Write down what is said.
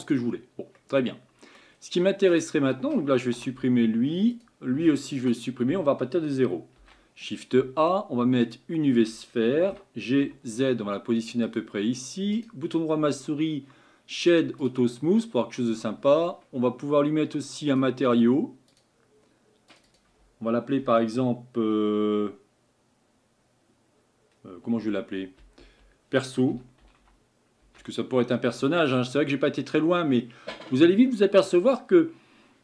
ce que je voulais. Bon, très bien. Ce qui m'intéresserait maintenant, donc là je vais supprimer lui aussi je vais le supprimer, on va partir de 0. Shift A, on va mettre une UV sphère, GZ, on va la positionner à peu près ici. Bouton droit de ma souris, Shade Auto Smooth pour avoir quelque chose de sympa. On va pouvoir lui mettre aussi un matériau. On va l'appeler par exemple, comment je vais l'appeler? Perso. Parce que ça pourrait être un personnage, hein. C'est vrai que j'ai pas été très loin, mais vous allez vite vous apercevoir que